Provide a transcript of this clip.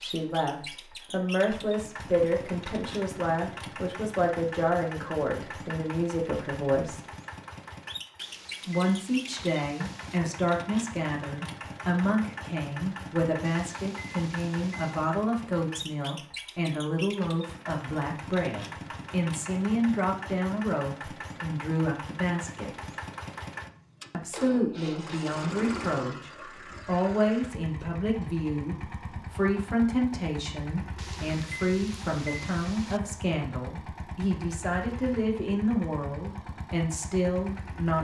She laughed, a mirthless, bitter, contemptuous laugh which was like a jarring chord in the music of her voice. Once each day, as darkness gathered, a monk came with a basket containing a bottle of goat's milk and a little loaf of black bread, and Simeon dropped down a rope and drew up the basket. Absolutely beyond reproach, always in public view, free from temptation and free from the tongue of scandal, he decided to live in the world and still not